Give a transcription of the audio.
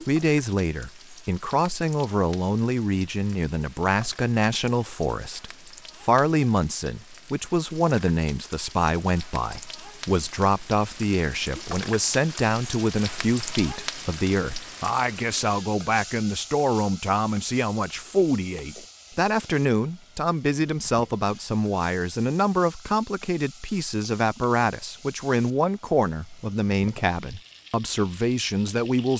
3 days later, in crossing over a lonely region near the Nebraska National Forest, Farley Munson, which was one of the names the spy went by, was dropped off the airship when it was sent down to within a few feet of the earth. I guess I'll go back in the storeroom, Tom, and see how much food he ate. That afternoon, Tom busied himself about some wires and a number of complicated pieces of apparatus which were in one corner of the main cabin. Observations that we will